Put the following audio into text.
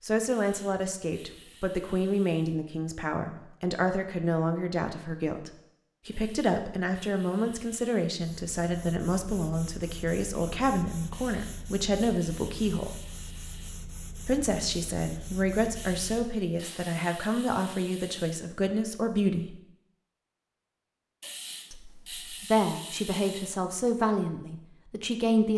So Sir Lancelot escaped, but the queen remained in the king's power, and Arthur could no longer doubt of her guilt. He picked it up, and after a moment's consideration decided that it must belong to the curious old cabinet in the corner, which had no visible keyhole. "Princess," she said, "your regrets are so piteous that I have come to offer you the choice of goodness or beauty." There she behaved herself so valiantly that she gained the